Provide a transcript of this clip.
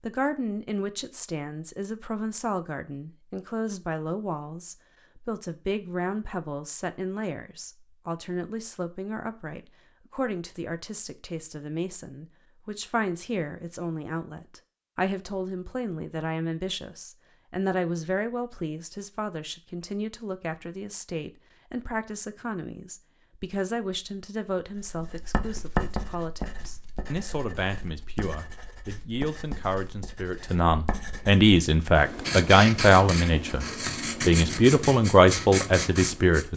The garden in which it stands is a Provençal garden, enclosed by low walls, built of big round pebbles set in layers, alternately sloping or upright, according to the artistic taste of the mason, which finds here its only outlet. I have told him plainly that I am ambitious, and that I was very well pleased his father should continue to look after the estate and practise economies, because I wished him to devote himself exclusively to politics. And this sort of bantam is pure. It yields in courage and spirit to none, and is, in fact, a game fowl in miniature, being as beautiful and graceful as it is spirited.